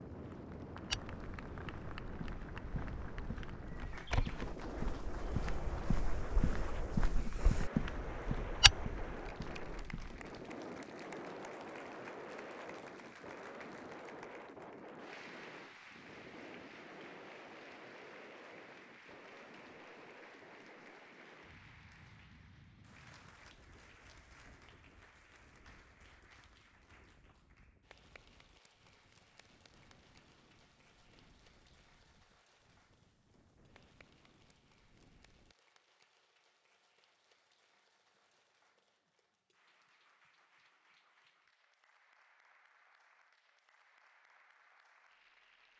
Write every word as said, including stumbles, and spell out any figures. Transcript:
(no speech)